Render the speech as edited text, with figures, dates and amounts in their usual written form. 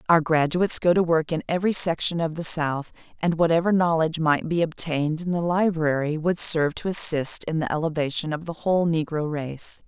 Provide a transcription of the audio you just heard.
Our graduates go to work in every section of the South, and whatever knowledge might be obtained in the library would serve to assist in the elevation of the whole Negro race.